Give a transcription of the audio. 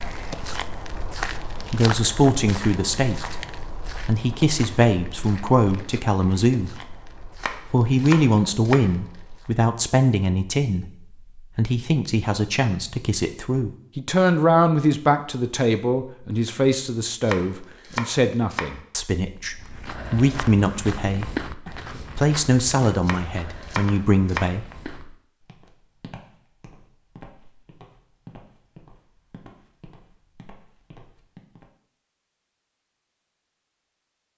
Girls are sporting through the state, and he kisses babes from Quo to Kalamazoo, for he really wants to win without spending any tin, and he thinks he has a chance to kiss it through. He turned round with his back to the table and his face to the stove, and said nothing. Spinach, wreath me not with hay, place no salad on my head when you bring the bay.